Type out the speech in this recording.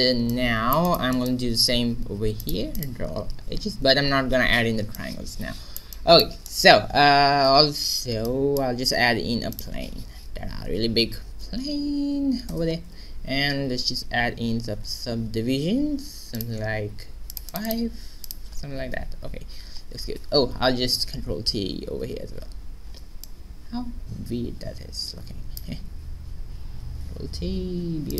And now I'm going to do the same over here and draw edges, but I'm not going to add in the triangles now. Okay, so also I'll just add in a plane, a really big plane over there, and let's just add in some subdivisions, something like 5, something like that. Okay, looks good. Oh, I'll just Control T over here as well. How weird that is looking. Control T, beautiful.